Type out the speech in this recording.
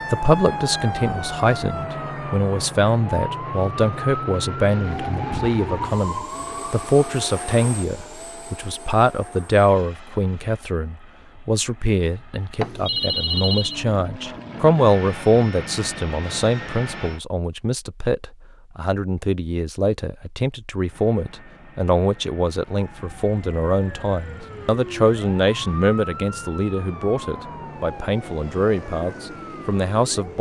The public discontent was heightened when it was found that, while Dunkirk was abandoned on the plea of economy, the fortress of Tangier, which was part of the dower of Queen Catherine, was repaired and kept up at an enormous charge. Cromwell reformed that system on the same principles on which Mr. Pitt, 130 years later, attempted to reform it, and on which it was at length reformed in our own times. Another chosen nation murmured against the leader who brought it, by painful and dreary paths, from the house of